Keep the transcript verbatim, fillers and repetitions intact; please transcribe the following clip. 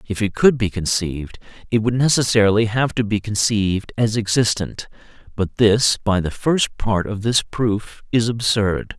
If it could be conceived, it would necessarily have to be conceived as existent, but this, by the first part of this proof, is absurd.